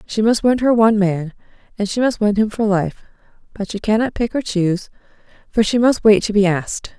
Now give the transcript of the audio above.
She must win her one man, and she must win him for life. But she cannot pick or choose, for she must wait to be asked.